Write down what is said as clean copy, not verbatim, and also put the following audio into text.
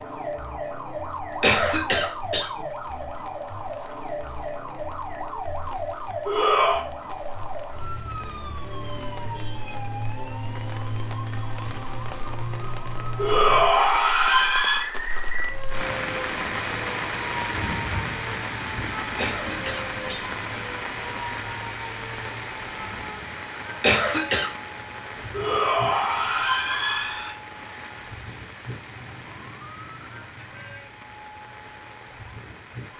(no speech)